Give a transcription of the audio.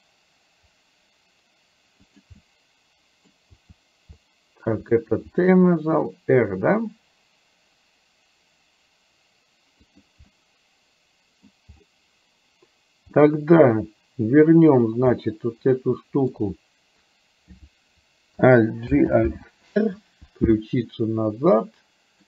Так, это Т назвал, R, да? Тогда вернем, значит, вот эту штуку Alt-G, Alt-R, ключицу назад.